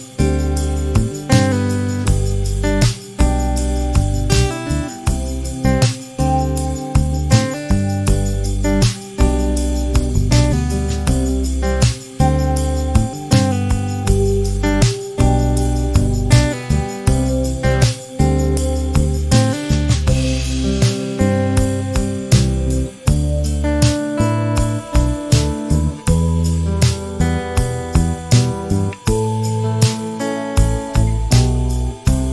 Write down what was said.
(no speech)